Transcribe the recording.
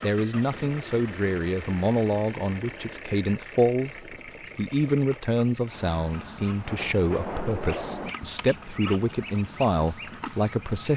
There is nothing so dreary as a monologue on which its cadence falls. The even returns of sound seem to show a purpose, step through the wicket in file, like a procession